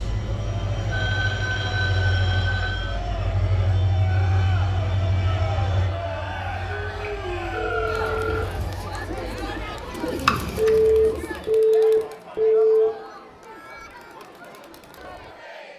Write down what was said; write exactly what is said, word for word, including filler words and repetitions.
(no speech)